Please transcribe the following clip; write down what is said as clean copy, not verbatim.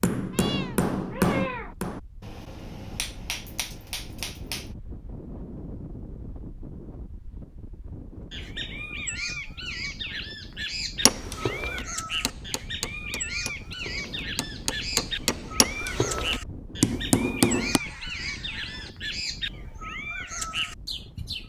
(no speech)